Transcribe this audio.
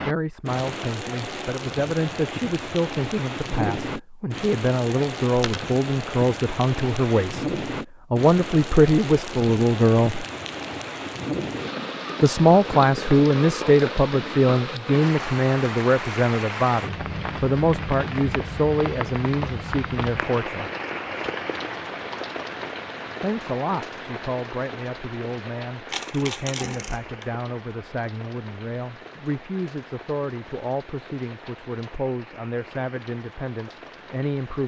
Mary smiled faintly, but it was evident that she was still thinking of the past, when she had been a little girl with golden curls that hung to her waist. A wonderfully pretty, wistful little girl. The small class who, in this state of public feeling, gain the command of the representative body, for the most part use it solely as a means of seeking their fortune. "Thanks a lot," she called brightly up to the old man, who was handing the packet down over the sagging wooden rail. Refuse its authority to all proceedings which would impose on their savage independence any improvement